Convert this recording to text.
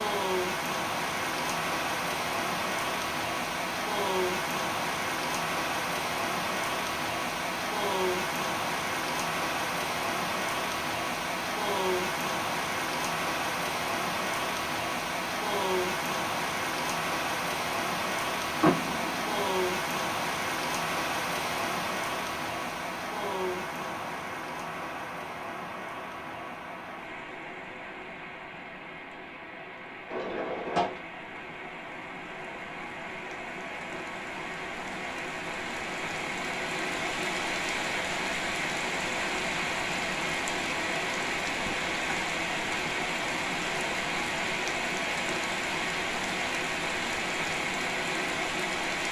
(no speech)